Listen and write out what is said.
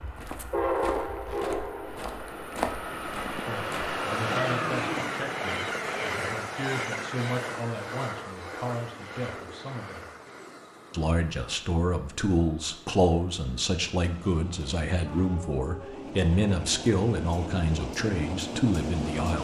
So much all at once with cars to get for some of it. Large a store of tools, clothes, and such like goods as I had room for, and men of skill in all kinds of trades to live in the isle.